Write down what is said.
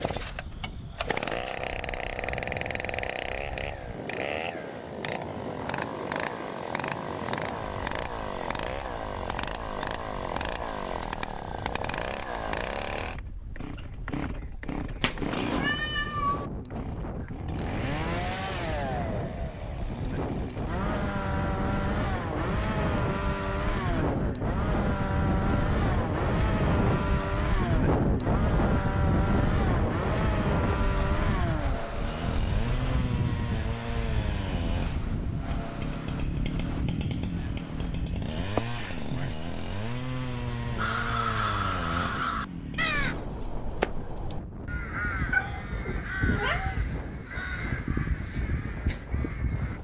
(no speech)